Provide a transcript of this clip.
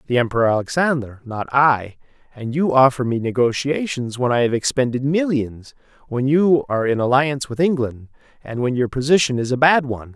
the Emperor Alexander, not I, and you offer me negotiations when I have expended millions, when you are in alliance with England, and when your position is a bad one.